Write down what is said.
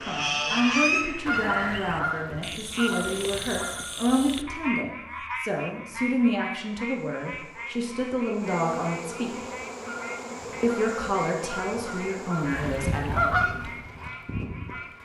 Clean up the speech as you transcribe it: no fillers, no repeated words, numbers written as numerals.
I'm going to put you down on the ground for a minute to see whether you were hurt or only pretending. So, suiting the action to the word, she stood the little dog on its feet. If your collar tells who your owner is, Edna.